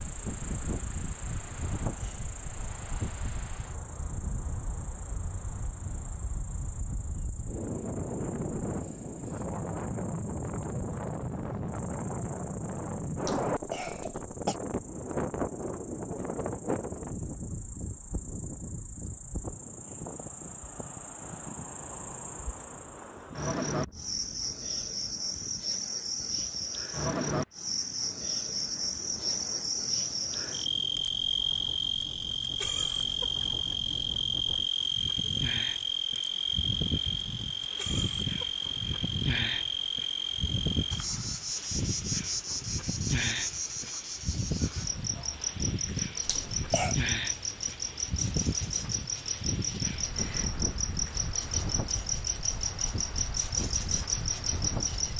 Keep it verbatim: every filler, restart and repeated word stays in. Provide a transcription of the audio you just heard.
(no speech)